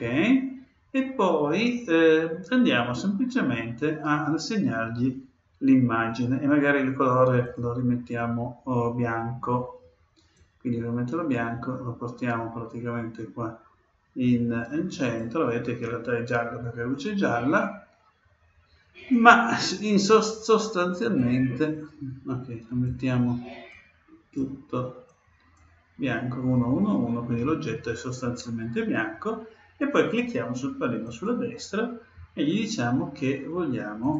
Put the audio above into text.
ok? E poi andiamo semplicemente ad assegnargli l'immagine e magari il colore lo rimettiamo bianco, quindi lo metterò bianco, lo portiamo praticamente qua in centro, vedete che in realtà è giallo perché la luce è gialla, ma sostanzialmente, ok, lo mettiamo tutto bianco 1 1 1, quindi l'oggetto è sostanzialmente bianco, e poi clicchiamo sul pallino sulla destra e gli diciamo che vogliamo